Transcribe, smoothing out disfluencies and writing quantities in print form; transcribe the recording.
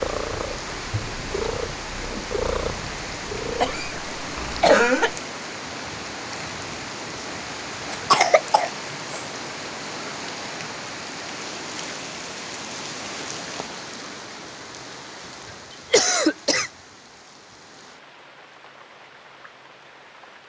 (no speech)